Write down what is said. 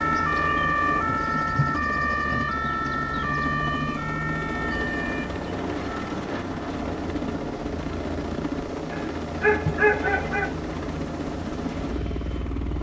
(no speech)